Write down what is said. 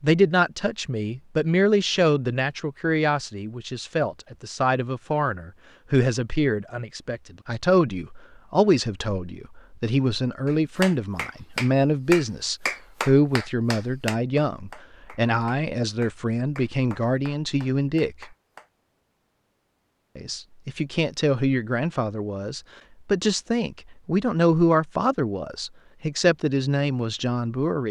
They did not touch me, but merely showed the natural curiosity which is felt at the sight of a foreigner who has appeared unexpectedly. I told you, always have told you, that he was an early friend of mine, a man of business, who, with your mother, died young, and I, as their friend, became guardian to you and Dick. If you can't tell who your grandfather was, but just think, we don't know who our father was, except that his name was John Brewery.